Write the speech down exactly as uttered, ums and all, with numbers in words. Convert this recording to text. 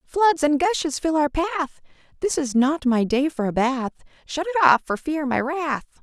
Floods and gushes fill our path. This is not my day for a bath. Shut it off for fear my wrath.